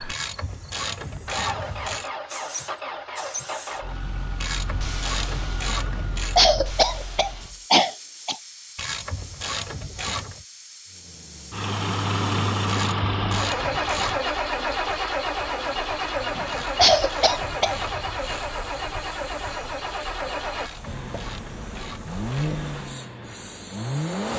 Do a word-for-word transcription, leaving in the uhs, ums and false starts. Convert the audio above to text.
(no speech)